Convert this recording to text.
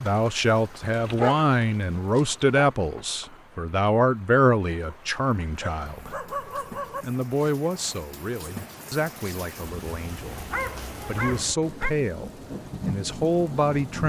Thou shalt have wine and roasted apples, for thou art verily a charming child. And the boy was so, really, exactly like a little angel. But he was so pale, and his whole body trembled.